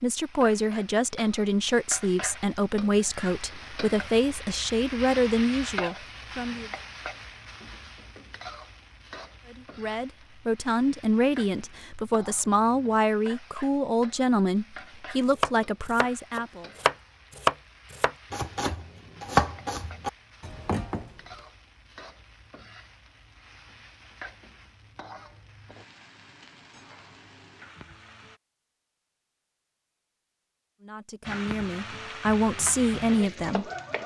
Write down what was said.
Mr. Poyser had just entered in shirt sleeves and open waistcoat, with a face a shade redder than usual. Red, rotund, and radiant before the small, wiry, cool old gentleman, he looked like a prize apple. Not to come near me. I won't see any of them.